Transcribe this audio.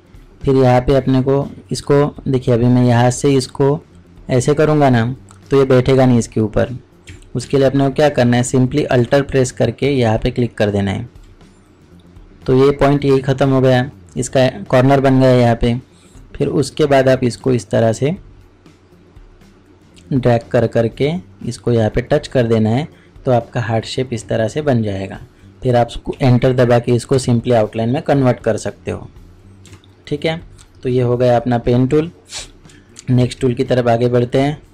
फिर यहाँ पे अपने को इसको देखिए, अभी मैं यहाँ से इसको ऐसे करूँगा ना तो ये बैठेगा नहीं इसके ऊपर। उसके लिए अपने को क्या करना है, सिंपली अल्टर प्रेस करके यहाँ पे क्लिक कर देना है। तो ये पॉइंट यही ख़त्म हो गया, इसका कॉर्नर बन गया यहाँ पे। फिर उसके बाद आप इसको इस तरह से ड्रैग कर करके इसको यहाँ पे टच कर देना है, तो आपका हार्ट शेप इस तरह से बन जाएगा। फिर आप एंटर दबा के इसको सिंपली आउटलाइन में कन्वर्ट कर सकते हो। ठीक है, तो ये हो गया अपना पेन टूल। नेक्स्ट टूल की तरफ आगे बढ़ते हैं।